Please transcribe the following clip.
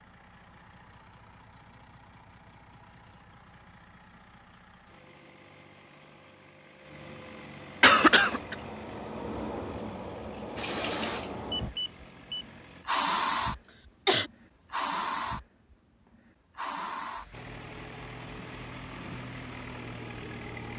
(no speech)